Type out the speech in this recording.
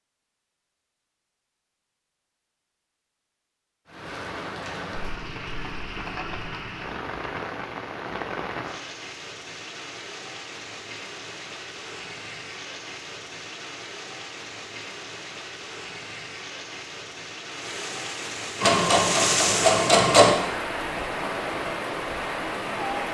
(no speech)